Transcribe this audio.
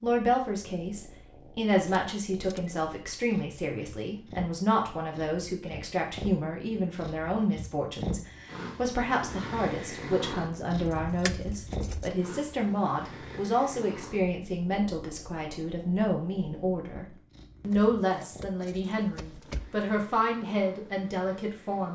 Lord Belpher's case, inasmuch as he took himself extremely seriously, and was not one of those who can extract humour even from their own misfortunes, was perhaps the hardest which comes under our notice; but his sister Maud was also experiencing mental disquietude of no mean order. No less than Lady Henry, but her fine head and delicate form